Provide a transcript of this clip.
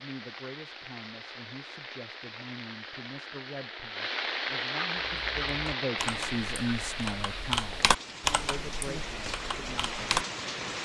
me the greatest kindness when he suggested my name to Mr. Redpath as one who could fill in the vacancies in the smaller towns. It was a great